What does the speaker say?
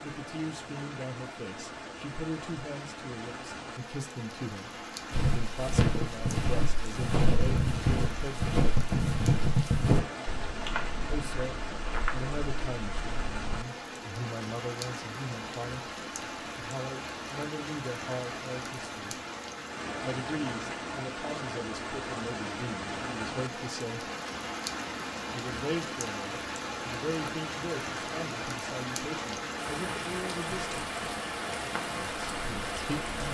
With the tears streaming down her face, she put her 2 hands to her lips and kissed them to him, and clasped them on her breast as if she lay between her close to him. Oh, sir, I remember the time you treated me, and who my mother was, and who my father, and how I never knew that hard history. By degrees, in the pauses of his quick and noble being, he was heard to say, he was raised for a moment, and a very faint voice responded to the salutation, as if it were at a distance.